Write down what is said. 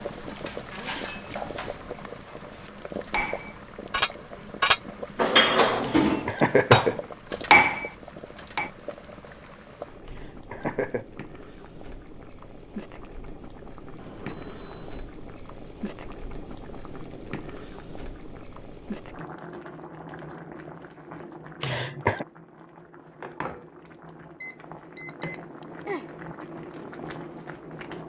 (no speech)